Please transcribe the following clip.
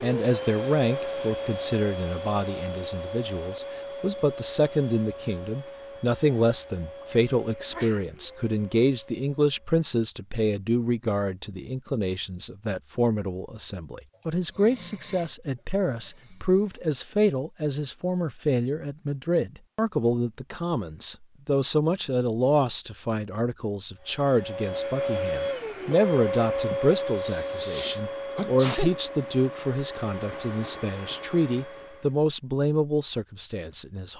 and as their rank, both considered in a body and as individuals, was but the second in the kingdom, nothing less than fatal experience could engage the English princes to pay a due regard to the inclinations of that formidable assembly. But his great success at Paris proved as fatal as his former failure at Madrid. Remarkable that the Commons, though so much at a loss to find articles of charge against Buckingham, never adopted Bristol's accusation or impeached the Duke for his conduct in the Spanish treaty, the most blamable circumstance in his